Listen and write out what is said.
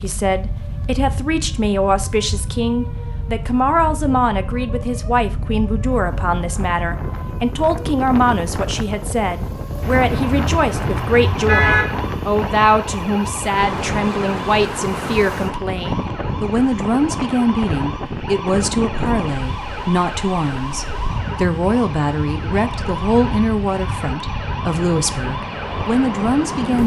he said, "It hath reached me, O auspicious king, that Kamar al-Zaman agreed with his wife Queen Budur upon this matter, and told King Armanus what she had said, whereat he rejoiced with great joy. O thou to whom sad, trembling wights in fear complain." But when the drums began beating, it was to a parley, not to arms. Their royal battery wrecked the whole inner waterfront of Louisbourg. When the drums began